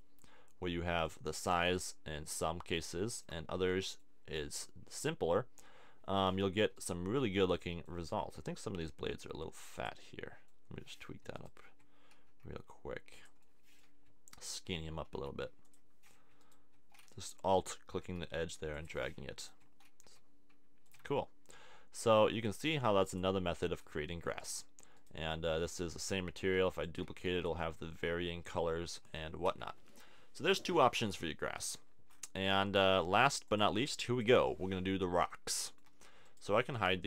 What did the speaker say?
where you have the size in some cases and others is simpler, you'll get some really good looking results. I think some of these blades are a little fat here. Let me just tweak that up real quick. Skinny them up a little bit. Just alt clicking the edge there and dragging it. Cool. So you can see how that's another method of creating grass. And this is the same material. If I duplicate it, it'll have the varying colors and whatnot. So there's two options for your grass. And last but not least, here we go. We're going to do the rocks. So I can hide